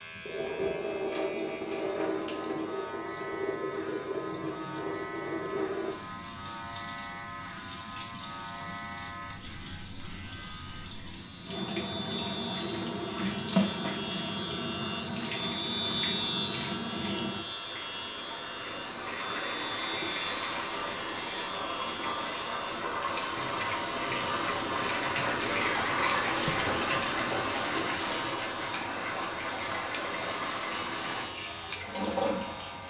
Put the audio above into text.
(no speech)